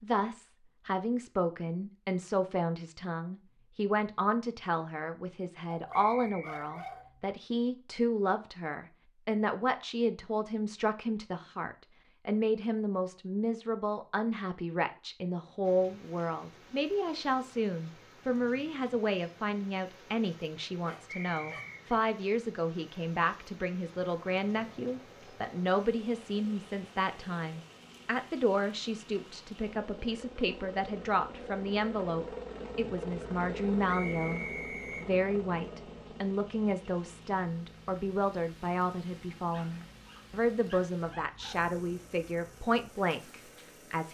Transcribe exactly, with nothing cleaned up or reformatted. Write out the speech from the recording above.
Thus, having spoken, and so found his tongue, he went on to tell her, with his head all in a whirl, that he too loved her, and that what she had told him struck him to the heart, and made him the most miserable, unhappy wretch in the whole world. Maybe I shall soon, for Marie has a way of finding out anything she wants to know. Five years ago he came back to bring his little grandnephew, but nobody has seen him since that time. At the door she stooped to pick up a piece of paper that had dropped from the envelope. It was Miss Marjorie Malyoe, very white, and looking as though stunned or bewildered by all that had befallen her. Covered the bosom of that shadowy figure point blank, as